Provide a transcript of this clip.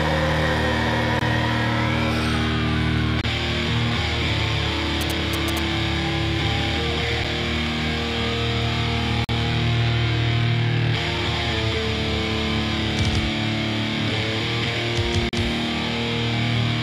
(no speech)